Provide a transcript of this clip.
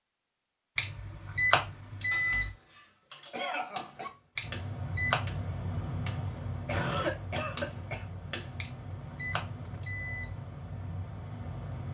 (no speech)